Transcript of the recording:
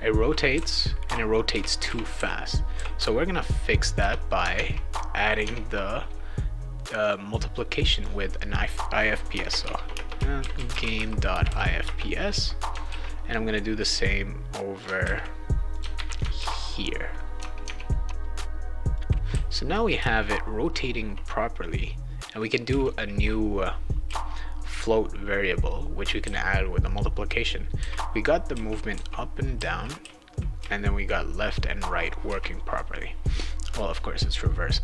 It rotates, and it rotates too fast. So we're gonna fix that by adding the multiplication with an IFPS. So game.ifps, and I'm gonna do the same over here. So now we have it rotating properly, and we can do a new float variable which we can add with the multiplication. We got the movement up and down, and then we got left and right working properly. Well, of course it's reverse